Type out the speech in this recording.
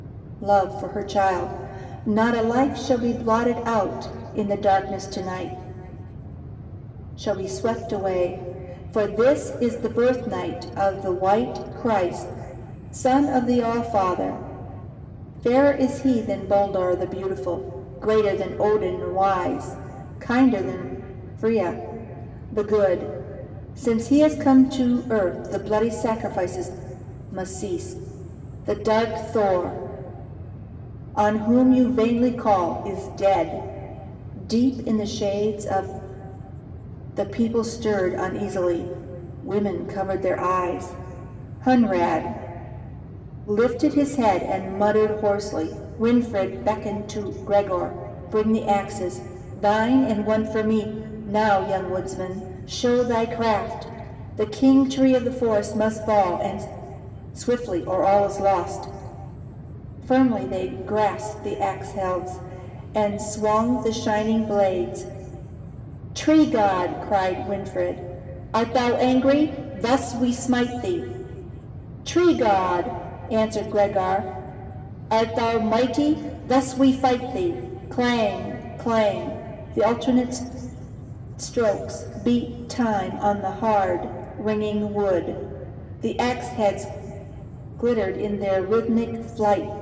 love for her child. Not a life shall be blotted out in the darkness tonight, shall be swept away, for this is the birth night of the white Christ, Son of the All-Father. Fairer is he than Baldur the Beautiful, greater than Odin the Wise, kinder than Freya the Good. Since he has come to earth, the bloody sacrifices must cease. The dark Thor, on whom you vainly call, is dead. Deep in the shades of the people stirred uneasily. Women covered their eyes. Hunrad lifted his head and muttered hoarsely. Winfried beckoned to Gregor. Bring the axes, thine and one for me. Now, young woodsman, show thy craft. The king tree of the forest must fall, and swiftly, or all is lost. Firmly they grasped the axe hilts and swung the shining blades. Tree god, cried Winfried, art thou angry? Thus we smite thee. Tree god, answered Gregor, art thou mighty? Thus we fight thee. Clang, clang, the alternate strokes beat time on the hard, ringing wood. The axe heads glittered in their rhythmic flight.